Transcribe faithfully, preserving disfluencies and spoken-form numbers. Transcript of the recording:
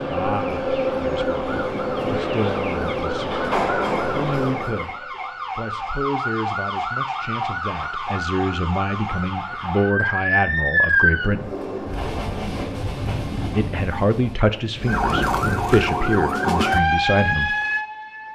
Ah, we're still in the office. Only we could. But I suppose there is about as much chance of that as there is of my becoming Lord High Admiral of Great Britain. It had hardly touched his fingers when a fish appeared in the stream beside him.